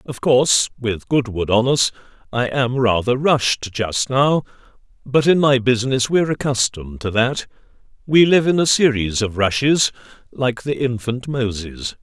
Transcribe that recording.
Of course, with Goodwood on us, I am rather rushed just now, but in my business we're accustomed to that. We live in a series of rushes, like the infant Moses.